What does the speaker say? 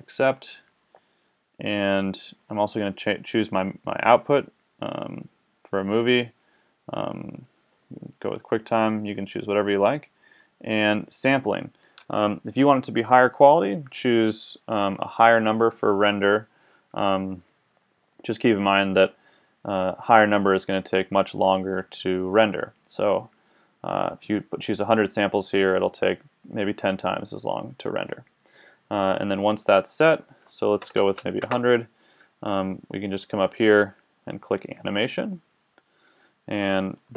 accept, and I'm also going to choose my output for a movie. Go with QuickTime. You can choose whatever you like. And sampling. If you want it to be higher quality, choose a higher number for render. Just keep in mind that higher number is going to take much longer to render. So if you choose 100 samples here, it'll take maybe 10 times as long to render. And then once that's set, so let's go with maybe 100, we can just come up here and click animation. And